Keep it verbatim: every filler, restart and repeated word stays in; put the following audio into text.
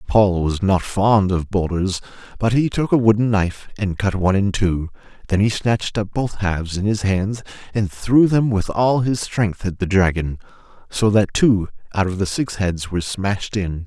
Paul was not fond of boulders, but he took a wooden knife and cut one in two. Then he snatched up both halves in his hands and threw them with all his strength at the dragon, so that two out of the six heads were smashed in.